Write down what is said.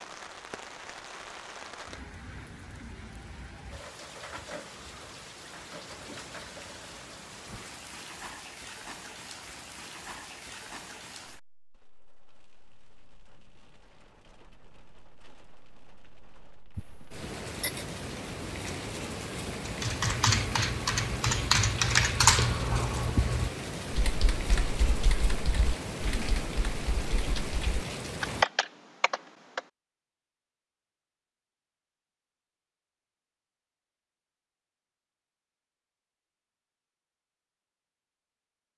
(no speech)